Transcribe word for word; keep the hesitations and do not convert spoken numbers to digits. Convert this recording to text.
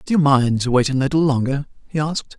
"Do you mind waiting a little longer?" he asked.